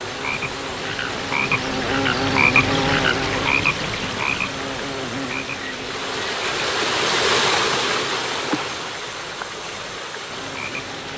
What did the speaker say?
(no speech)